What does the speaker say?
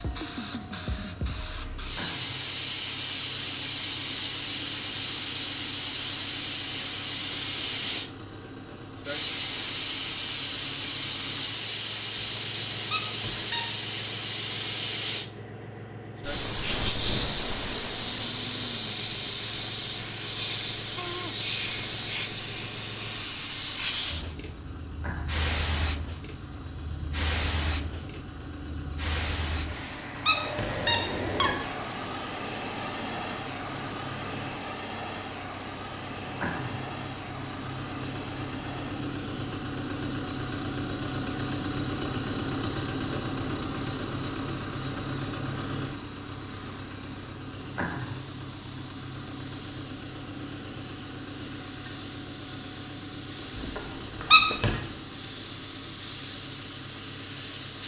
(no speech)